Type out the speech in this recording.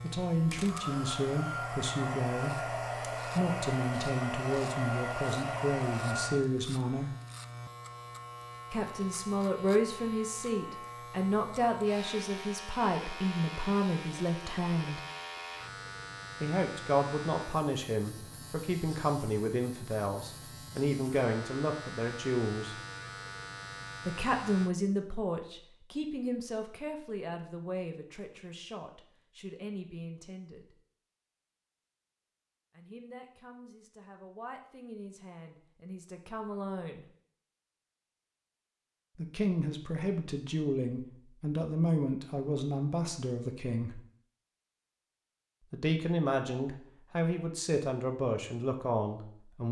But I entreat you, monsieur, pursued Raoul, not to maintain towards me your present grave and serious manner. Captain Smollett rose from his seat and knocked out the ashes of his pipe in the palm of his left hand. He hoped God would not punish him for keeping company with infidels, and even going to look at their jewels. The captain was in the porch, keeping himself carefully out of the way of a treacherous shot, should any be intended. And him that comes is to have a white thing in his hand, and is to come alone. The king has prohibited duelling, and at the moment I was an ambassador of the king. The deacon imagined how he would sit under a bush and look on,